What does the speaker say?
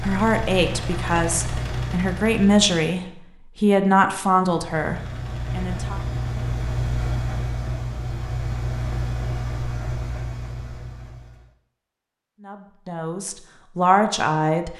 Her heart ached because, in her great misery, he had not fondled her and snub-nosed, large-eyed,